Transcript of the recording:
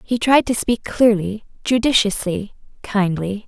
He tried to speak clearly, judiciously, kindly.